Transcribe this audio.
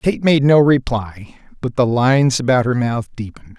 Kate made no reply, but the lines about her mouth deepened.